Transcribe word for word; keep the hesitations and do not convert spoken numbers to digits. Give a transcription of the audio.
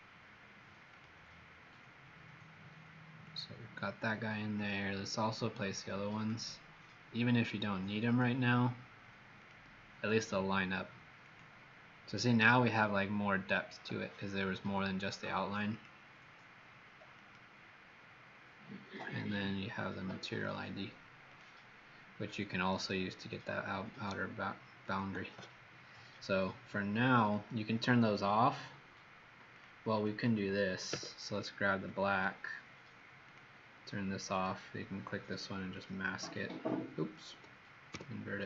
So we've got that guy in there. Let's also place the other ones. Even if you don't need them right now, at least they'll line up. So see, now we have like more depth to it because there was more than just the outline. And then you have the material I D, which you can also use to get that out, outer ba boundary. So for now, you can turn those off. Well, we can do this. So let's grab the black, turn this off. You can click this one and just mask it. Oops, invert it.